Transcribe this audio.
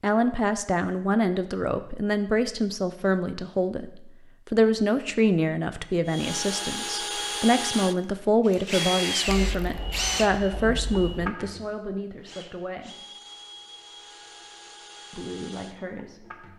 Alan passed down one end of the rope and then braced himself firmly to hold it, for there was no tree near enough to be of any assistance. The next moment, the full weight of her body swung from it, so at her first movement, the soil beneath her slipped away. Blue like hers.